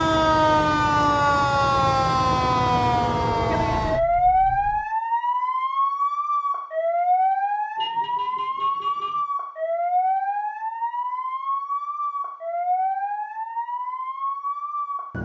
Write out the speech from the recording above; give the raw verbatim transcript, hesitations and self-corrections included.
(no speech)